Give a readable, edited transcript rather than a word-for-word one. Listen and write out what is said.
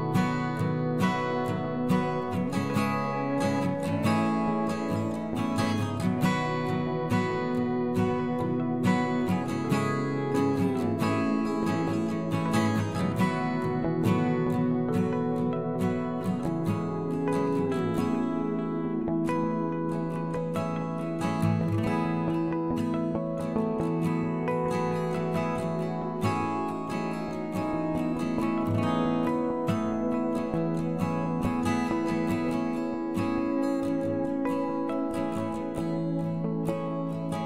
(no speech)